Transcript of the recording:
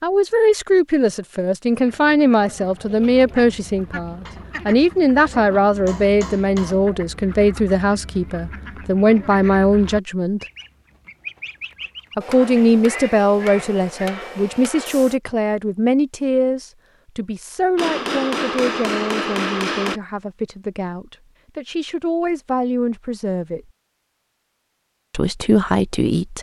I was very scrupulous at first in confining myself to the mere purchasing part, and even in that I rather obeyed the men's orders conveyed through the housekeeper than went by my own judgment. Accordingly, Mr. Bell wrote a letter, which Mrs. Shaw declared with many tears to be so like one of the dear generals when he was going to have a fit of the gout, that she should always value and preserve it. It was too high to eat.